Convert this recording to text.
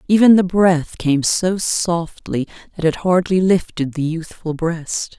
Even the breath came so softly that it hardly lifted the youthful breast.